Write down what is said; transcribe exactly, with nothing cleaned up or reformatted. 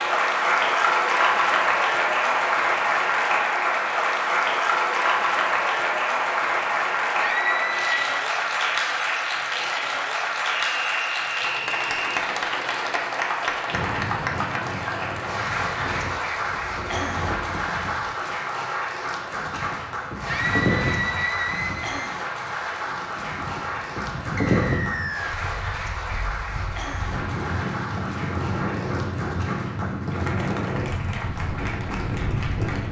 (no speech)